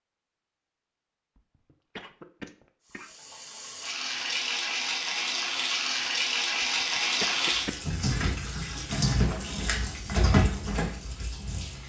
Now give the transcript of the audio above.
(no speech)